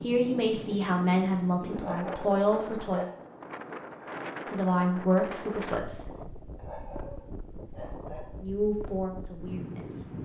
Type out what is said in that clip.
Here you may see how men have multiplied toil for toil to devise work superfluous, new forms of weirdness,